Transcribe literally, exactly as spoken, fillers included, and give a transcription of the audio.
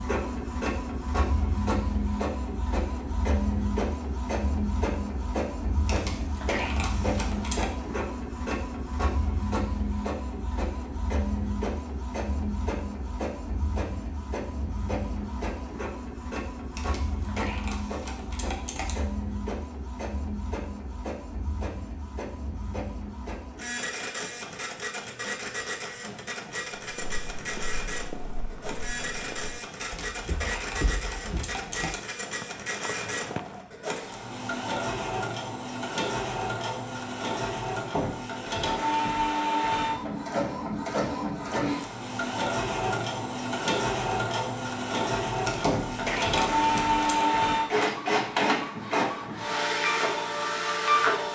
(no speech)